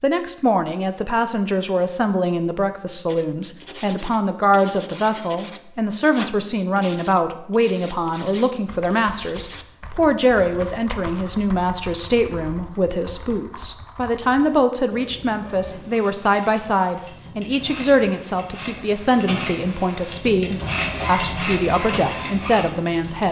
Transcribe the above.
The next morning, as the passengers were assembling in the breakfast saloons, and upon the guards of the vessel, and the servants were seen running about, waiting upon or looking for their masters, poor Jerry was entering his new master's stateroom with his boots. By the time the boats had reached Memphis, they were side by side, and each exerting itself to keep the ascendancy in point of speed, passed through the upper deck instead of the man's head.